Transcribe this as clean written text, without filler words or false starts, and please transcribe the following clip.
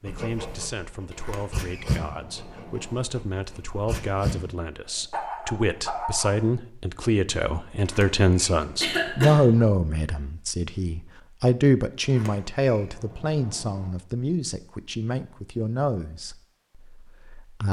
They claimed descent from the 12 great gods, which must have meant the 12 gods of Atlantis, to wit, Poseidon and Cleito and their 10 sons. No, madam, said he. I do but tune my tale to the plain song of the music which you make with your nose.